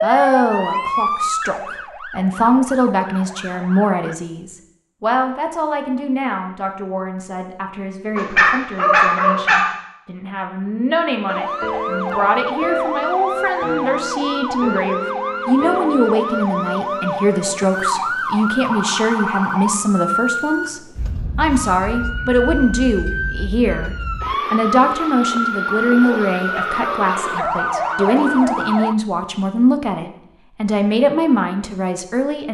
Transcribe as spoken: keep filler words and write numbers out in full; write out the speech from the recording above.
Oh, a clock struck, and Thong settled back in his chair more at his ease. Well, that's all I can do now, Doctor Warren said after his very perfunctory examination. Didn't have no name on it. Brought it here for my old friend Darcy to engrave. You know when you awaken in the night and hear the strokes, you can't be sure you haven't missed some of the first ones? I'm sorry, but it wouldn't do here. And the doctor motioned to the glittering array of cut glass and plate. Do anything to the Indians' watch more than look at it. And I made up my mind to rise early and